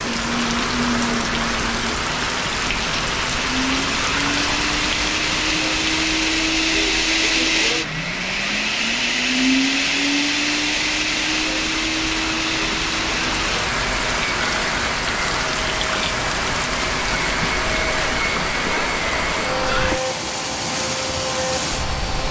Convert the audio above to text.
(no speech)